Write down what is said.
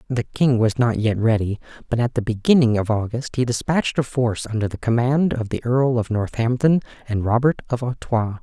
The king was not yet ready, but at the beginning of August he dispatched a force under the command of the Earl of Northampton and Robert of Artois.